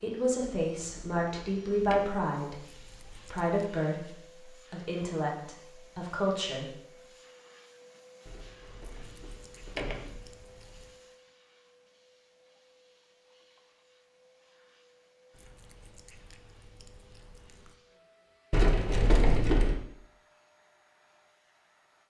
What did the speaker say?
It was a face marked deeply by pride. Pride of birth, of intellect, of culture.